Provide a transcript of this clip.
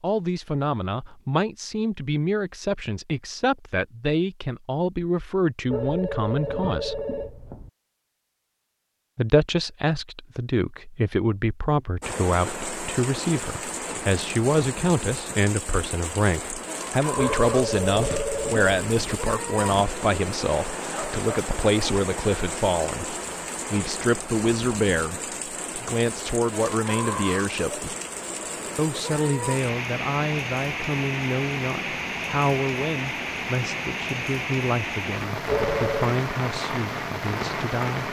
All these phenomena might seem to be mere exceptions, except that they can all be referred to one common cause. The Duchess asked the Duke if it would be proper to go out to receive her, as she was a countess and a person of rank. "Haven't we troubles enough?" Whereat Mr. Park went off by himself to look at the place where the cliff had fallen. "We've stripped the Whizzer bare." He glanced toward what remained of the airship. "O subtly veiled, that I thy coming know not how or when, lest it should give me life again, to find how sweet it is to die."